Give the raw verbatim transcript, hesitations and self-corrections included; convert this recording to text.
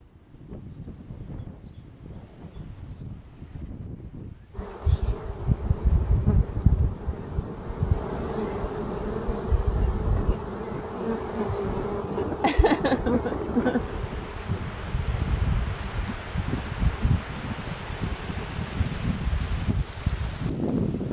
(no speech)